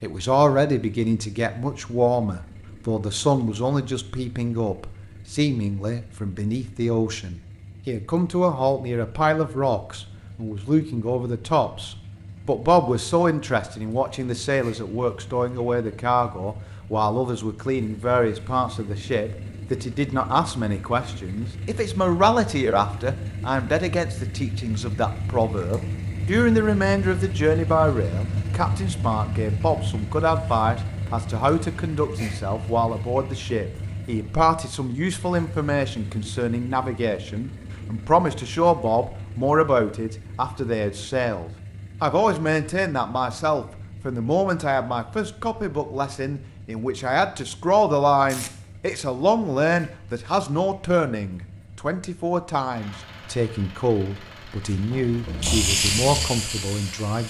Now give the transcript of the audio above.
It was already beginning to get much warmer, though the sun was only just peeping up, seemingly from beneath the ocean. He had come to a halt near a pile of rocks and was looking over the tops, but Bob was so interested in watching the sailors at work stowing away the cargo while others were cleaning various parts of the ship that he did not ask many questions. If it's morality you're after, I'm dead against the teachings of that proverb. During the remainder of the journey by rail, Captain Smart gave Bob some good advice as to how to conduct himself while aboard the ship. He imparted some useful information concerning navigation and promised to show Bob more about it after they had sailed. I've always maintained that myself, from the moment I had my first copybook lesson in which I had to scrawl the line, "It's a long lane that has no turning," 24 times, taking cold, but he knew he would be more comfortable in dry